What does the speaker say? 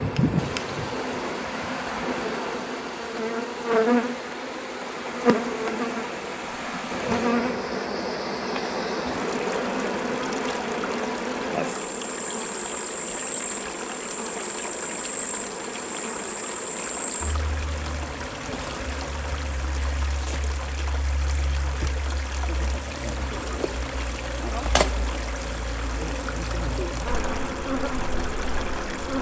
Yes.